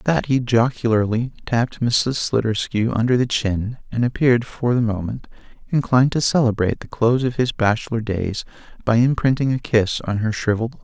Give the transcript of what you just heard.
That he jocularly tapped Mrs. Sliderskew under the chin, and appeared, for the moment, inclined to celebrate the close of his bachelor days by imprinting a kiss on her shriveled